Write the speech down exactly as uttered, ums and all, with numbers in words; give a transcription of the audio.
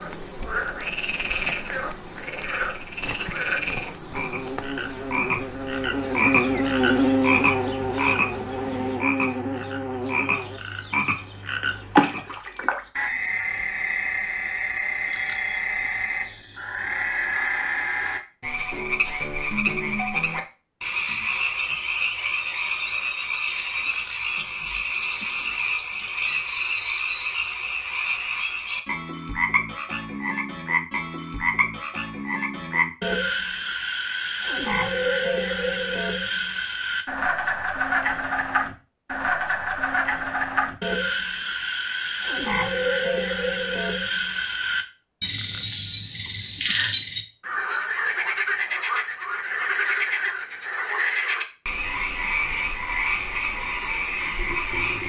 (no speech)